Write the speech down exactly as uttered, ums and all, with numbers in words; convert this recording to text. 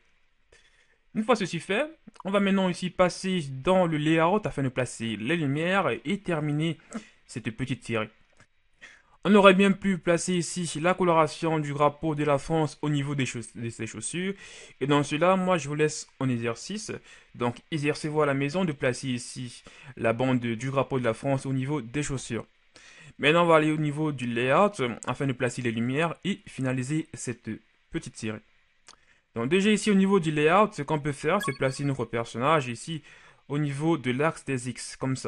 Une fois ceci fait, on va maintenant ici passer dans le layout afin de placer les lumières et terminer cette petite série. On aurait bien pu placer ici la coloration du drapeau de la France au niveau des de ses chaussures. Et dans cela, moi je vous laisse en exercice. Donc exercez-vous à la maison de placer ici la bande du drapeau de la France au niveau des chaussures. Maintenant on va aller au niveau du layout afin de placer les lumières et finaliser cette petite série. Donc déjà ici au niveau du layout, ce qu'on peut faire, c'est placer notre personnage ici au niveau de l'axe des X, comme ça.